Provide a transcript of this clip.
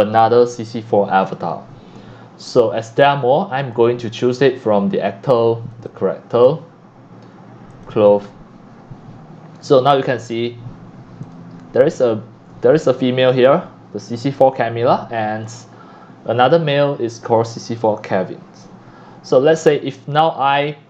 another CC4 avatar. So as demo, I'm going to choose it from the actor, the character, clothes. So now you can see there is a female here, the CC4 Camilla, and another male is called CC4 Kevin. So let's say if now I